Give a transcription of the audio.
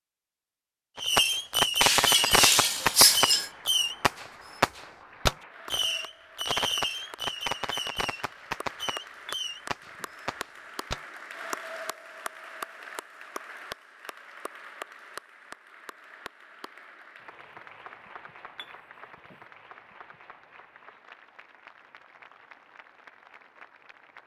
(no speech)